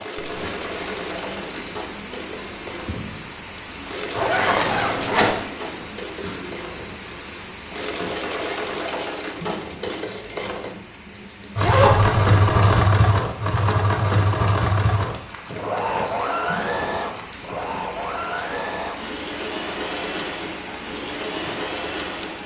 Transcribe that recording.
(no speech)